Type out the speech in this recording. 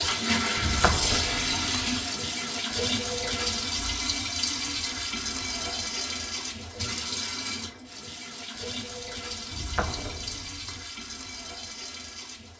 (no speech)